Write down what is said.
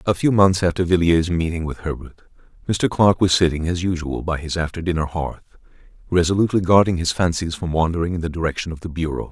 A few months after Villier's meeting with Herbert, Mr. Clark was sitting as usual by his after-dinner hearth, resolutely guarding his fancies from wandering in the direction of the bureau.